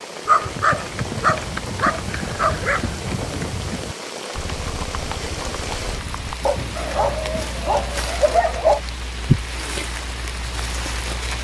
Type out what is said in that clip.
(no speech)